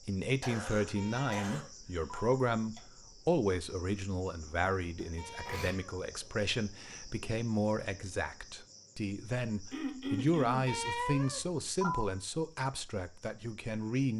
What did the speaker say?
In 1839, your program, always original and varied in its academical expression, became more exact. Then, in your eyes, a thing so simple and so abstract that you can read